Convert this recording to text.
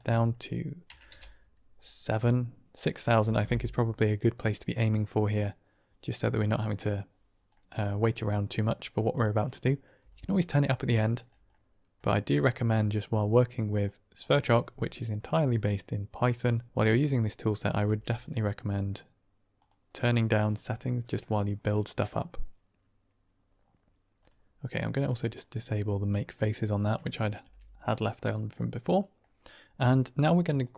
down to 7. 6,000 I think is probably a good place to be aiming for here, just so that we're not having to wait around too much for what we're about to do. You can always turn it up at the end, but I do recommend just while working with Sverchok, which is entirely based in Python, while you're using this toolset, I would definitely recommend turning down settings just while you build stuff up. Okay, I'm going to also just disable the make faces on that, which I'd had left on from before. And now we're going to